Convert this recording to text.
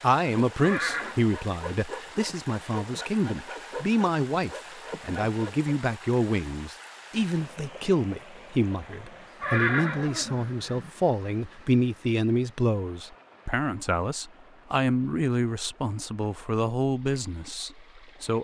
"I am a prince," he replied. "This is my father's kingdom. Be my wife, and I will give you back your wings, even if they kill me," he muttered, and he mentally saw himself falling beneath the enemy's blows. "Parents, Alice, I am really responsible for the whole business, so